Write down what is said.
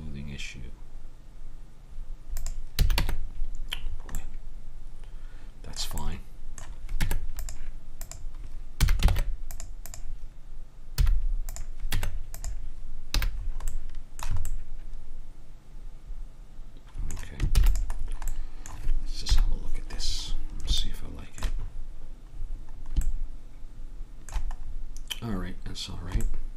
smoothing issue. Boy, that's fine. That's all right.